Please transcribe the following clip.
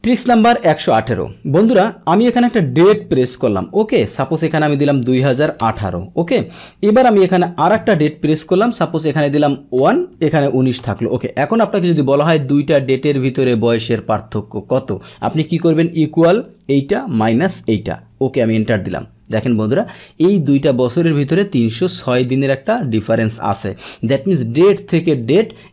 tricks number 118 বন্ধুরা আমি এখানে একটা ডেট প্রেস করলাম ওকে সাপোজ এখানে আমি দিলাম 2018 ওকে এবার আমি এখানে আরেকটা ডেট প্রেস করলাম সাপোজ এখানে দিলাম 1 এখানে 19 থাকলো ওকে এখন আপনাকে যদি বলা হয় দুইটা ডেটের ভিতরে বয়সের পার্থক্য কত আপনি কি করবেন ইকুয়াল এইটা মাইনাস এইটা ওকে আমি এন্টার দিলাম দেখেন বন্ধুরা এই দুইটা বছরের ভিতরে 306 দিনের একটা ডিফারেন্স আছে দ্যাট মিন্স ডেট থেকে ডেট